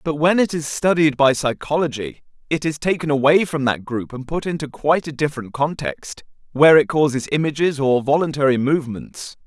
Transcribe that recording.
But when it is studied by psychology, it is taken away from that group and put into quite a different context, where it causes images or voluntary movements